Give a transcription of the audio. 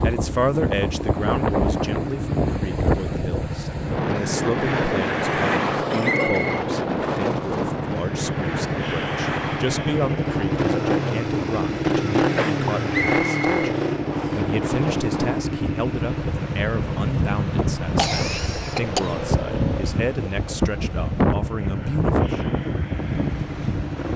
At its farther edge the ground rose gently from the creek toward the hills, and the sloping plain was covered with huge boulders and a thin growth of large spruce and birch. Just beyond the creek was a gigantic rock which immediately caught Nicholas' attention. When he had finished his task he held it up with an air of unbounded satisfaction, sitting broadside, his head and neck stretched out, offering a beautiful view.